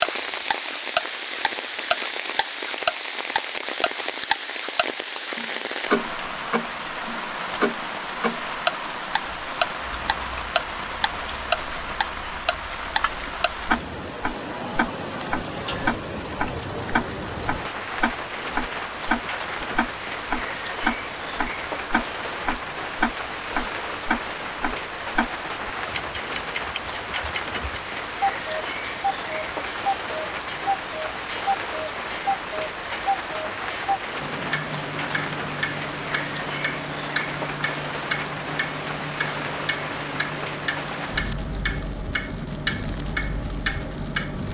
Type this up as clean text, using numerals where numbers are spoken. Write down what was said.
(no speech)